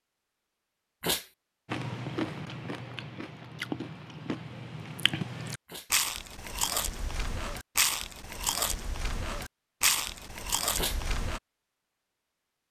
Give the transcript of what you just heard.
(no speech)